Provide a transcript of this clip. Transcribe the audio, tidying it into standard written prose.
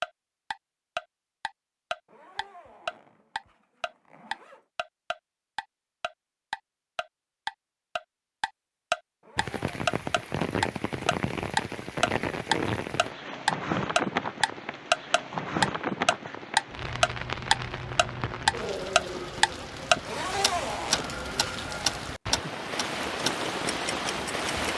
(no speech)